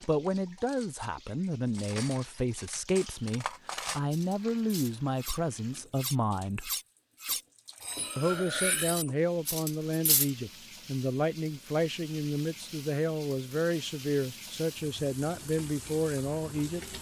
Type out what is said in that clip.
But when it does happen that a name or face escapes me, I never lose my presence of mind. Jehovah sent down hail upon the land of Egypt, and the lightning flashing in the midst of the hail was very severe, such as had not been before in all Egypt,